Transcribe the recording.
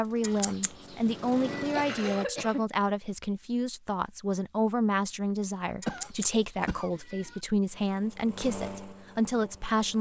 every limb, and the only clear idea that struggled out of his confused thoughts was an overmastering desire to take that cold face between his hands and kiss it until its passionless